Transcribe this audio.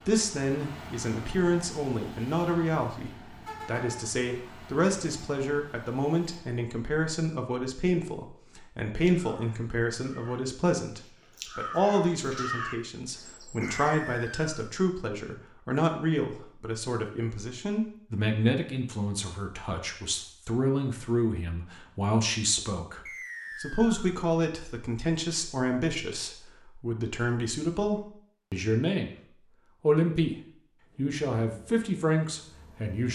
This then is an appearance only, and not a reality. That is to say, the rest is pleasure at the moment and in comparison of what is painful, and painful in comparison of what is pleasant. But all these representations, when tried by the test of true pleasure, are not real, but a sort of imposition. The magnetic influence of her touch was thrilling through him while she spoke. Suppose we call it the contentious or ambitious. Would the term be suitable? Is your name? Olympie. You shall have 50 francs, and you